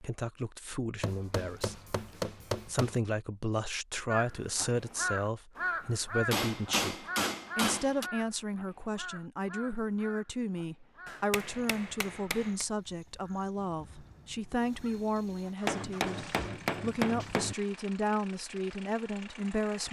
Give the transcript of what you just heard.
Kentuck looked foolish and embarrassed. Something like a blush tried to assert itself in his weather-beaten cheek. Instead of answering her question, I drew her nearer to me. I returned to the forbidden subject of my love. She thanked me warmly and hesitated, looking up the street and down the street in evident embarrassment.